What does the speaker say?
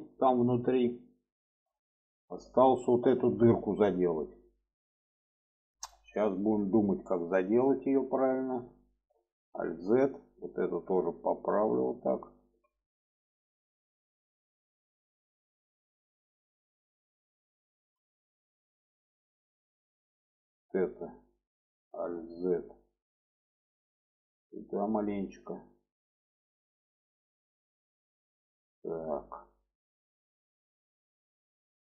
там внутри. Осталось вот эту дырку заделать. Сейчас будем думать, как заделать ее правильно. Alt-Z. Вот это тоже поправлю вот так. Это Alt-Z. Сюда маленечко. Так.